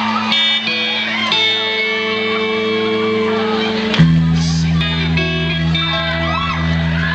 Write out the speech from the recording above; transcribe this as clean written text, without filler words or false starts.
(no speech)